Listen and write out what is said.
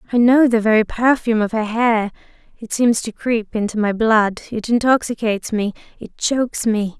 I know the very perfume of her hair. It seems to creep into my blood. It intoxicates me. It chokes me.